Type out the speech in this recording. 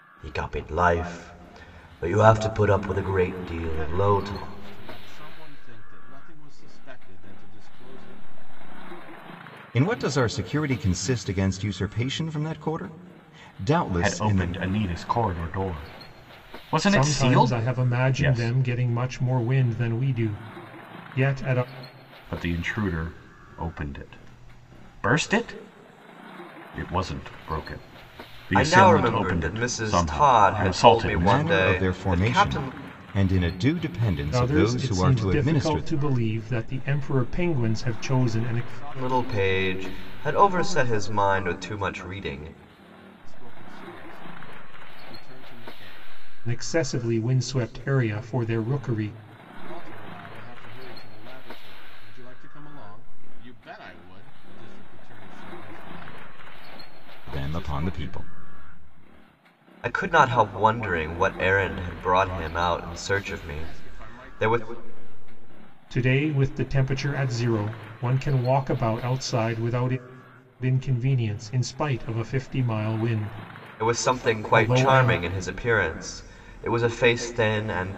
He copied life, but you have to put up with a great deal of low talk. In what does our security consist against usurpation from that quarter? Doubtless had opened Anita's corridor door. Wasn't it sealed? Sometimes I have imagined them getting much more wind than we do. Yet at a... But the intruder opened it. Burst it? It wasn't broken. I now remember that Mrs. Todd had told me one day that Captain... And in a due dependence of those who are to administer... It seems difficult to believe that the Emperor Penguins have chosen an... Little Page had overset his mind with too much reading. An excessively windswept area for their rookery. Them upon the people. I could not help wondering what errand had brought him out in search of me. Today, with the temperature at 0, one can walk about outside without inconvenience in spite of a 50-mile wind. There was something quite charming in his appearance. It was a face thin and